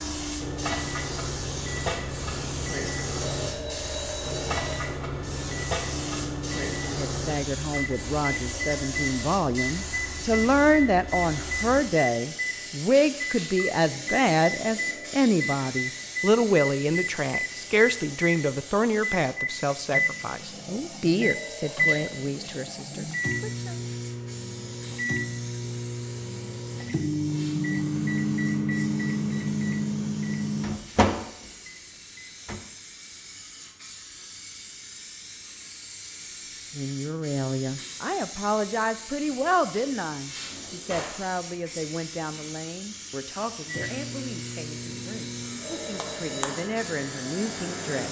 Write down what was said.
Right. Right. I had staggered home with Roger's 17 volume to learn that on her day, wigs could be as bad as anybody. Little Willie in the track scarcely dreamed of the thornier path of self-sacrifice. "Oh, dear," said poor Aunt Louise to her sister. Euralia. "I apologized pretty well, didn't I?" she said proudly as they went down the lane. We're talking where Aunt Louise came into the room, looking prettier than ever in her new pink dress.